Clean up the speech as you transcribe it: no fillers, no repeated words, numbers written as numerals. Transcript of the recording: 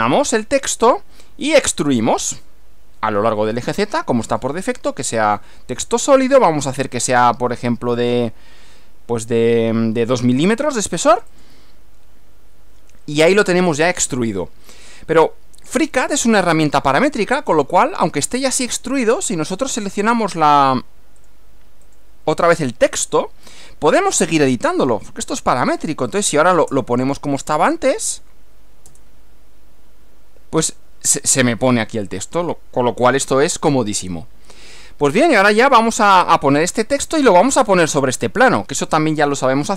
el texto y extruimos a lo largo del eje Z, como está por defecto, que sea texto sólido. Vamos a hacer que sea, por ejemplo, de 2 milímetros de espesor. Y ahí lo tenemos ya extruido. Pero FreeCAD es una herramienta paramétrica, con lo cual, aunque esté ya así extruido, si nosotros seleccionamos otra vez el texto, podemos seguir editándolo, porque esto es paramétrico. Entonces, si ahora lo ponemos como estaba antes, pues se me pone aquí el texto, con lo cual esto es comodísimo. Pues bien, y ahora ya vamos a poner este texto y lo vamos a poner sobre este plano, que eso también ya lo sabemos hacer.